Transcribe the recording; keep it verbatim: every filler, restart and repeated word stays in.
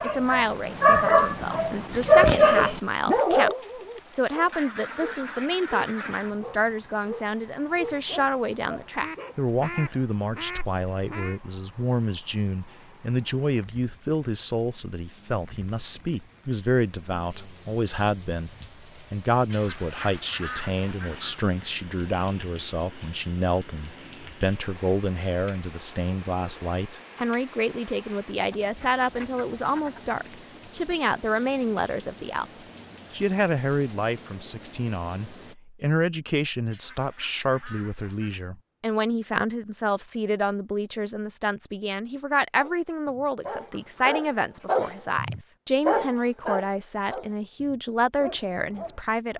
It's a mile race, he thought to himself, and the second half mile counts. So it happened that this was the main thought in his mind when the starter's gong sounded and the racers shot away down the track. They were walking through the March twilight where it was as warm as June, and the joy of youth filled his soul so that he felt he must speak. He was very devout, always had been, and God knows what heights she attained and what strength she drew down to herself when she knelt and bent her golden hair into the stained glass light. Henry, greatly taken with the idea, sat up until it was almost dark, chipping out the remaining letters of the alphabet. She had had a harried life from sixteen on, and her education had stopped sharply with her leisure. And when he found himself seated on the bleachers and the stunts began, he forgot everything in the world except the exciting events before his eyes. James Henry Cordyce sat in a huge leather chair in his private